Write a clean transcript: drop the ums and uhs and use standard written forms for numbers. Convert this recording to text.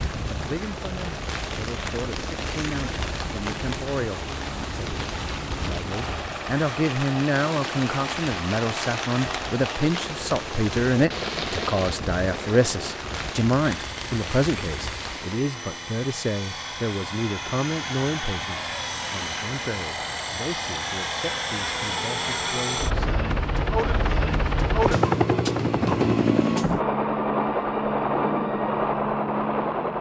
Digging from the little sword of 16 ounces from the Temporial, lightly, and I'll give him now a concoction of metal saffron with a pinch of saltpeter in it to cause diaphoresis. Do you mind? In the present case, it is but fair to say there was neither comment nor impatience. On the contrary, both seemed to accept these convulsive throes of sound. Hold it!